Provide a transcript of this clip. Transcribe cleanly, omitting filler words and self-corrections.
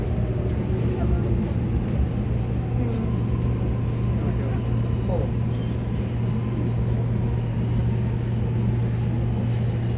(no speech)